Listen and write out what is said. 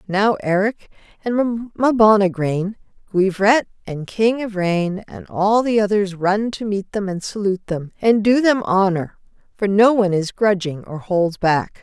Now Eric and Mabanagrain, Guivret and King of Rain, and all the others run to meet them and salute them, and do them honor, for no one is grudging or holds back.